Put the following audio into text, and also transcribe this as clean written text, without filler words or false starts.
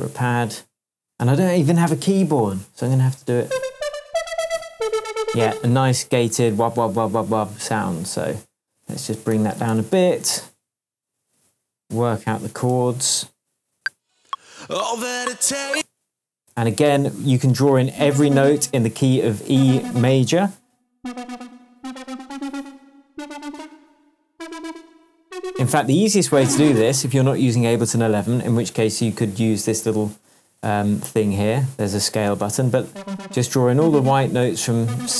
for a pad. And I don't even have a keyboard, so I'm gonna have to do it. Yeah, a nice gated wub wub wub wub wub sound. So let's just bring that down a bit. Work out the chords. And again, you can draw in every note in the key of E major. In fact, the easiest way to do this, if you're not using Ableton 11, in which case you could use this little thing here. There's a scale button, but just draw in all the white notes from